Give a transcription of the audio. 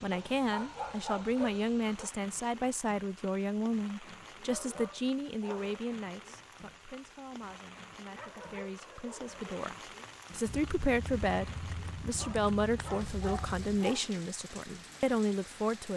When I can, I shall bring my young man to stand side by side with your young woman, just as the genie in the Arabian Nights brought Prince Caerlmazen to match with the fairies Princess Fedora. As the three prepared for bed, Mr. Bell muttered forth a little condemnation of Mr. Thornton. He had only looked forward to it